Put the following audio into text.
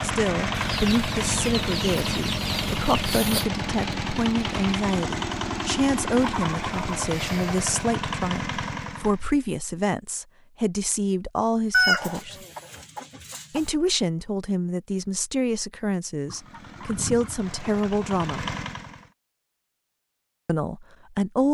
Still, beneath this cynical gaiety, Lecoq thought he could detect poignant anxiety. Chance owed him the compensation of this slight triumph, for previous events had deceived all his calculations. Intuition told him that these mysterious occurrences concealed some terrible drama. An old